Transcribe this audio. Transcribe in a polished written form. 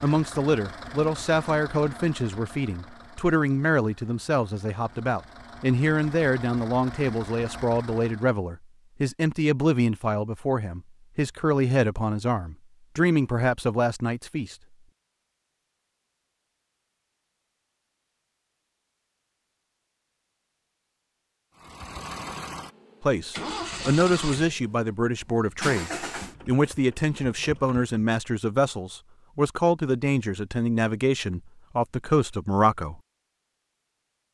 Amongst the litter, little sapphire-colored finches were feeding, twittering merrily to themselves as they hopped about, and here and there down the long tables lay a sprawled belated reveler, his empty oblivion file before him, his curly head upon his arm, dreaming perhaps of last night's feast. Place. A notice was issued by the British Board of Trade, in which the attention of ship owners and masters of vessels was called to the dangers attending navigation off the coast of Morocco.